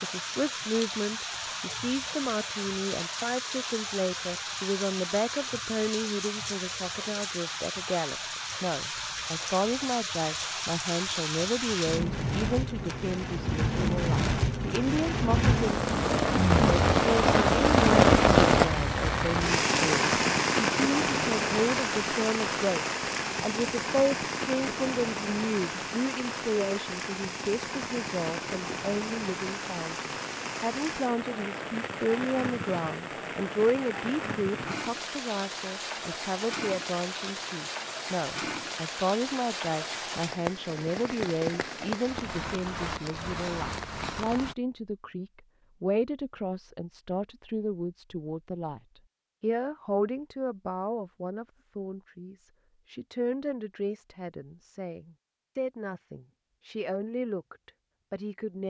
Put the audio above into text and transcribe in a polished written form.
With a swift movement, he seized the martini, and 5 seconds later he was on the back of the pony heading for the Crocodile Drift at a gallop. No, as far as my judge, my hand shall never be raised, even to defend his personal life. The Indians mocked him as they moved forward. He seemed to take hold of the turn of grace, and with a faith strengthened and renewed, drew inspiration for his desperate resolve from the only living fountain. Having planted his feet firmly on the ground, and drawing a deep breath, he cocked the rifle and covered the advancing chief. No, as far as my judge, my hand shall never be raised, even to defend this miserable life. Plunged into the creek, waded across, and started through the woods toward the light. Here, holding to a bough of one of the thorn trees, she turned and addressed Hadden, saying, said nothing. She only looked, but he could never